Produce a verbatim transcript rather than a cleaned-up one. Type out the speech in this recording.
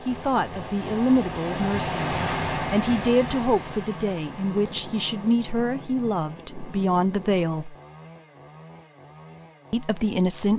He thought of the illimitable mercy, and he dared to hope for the day in which he should meet her he loved beyond the veil. Of the innocent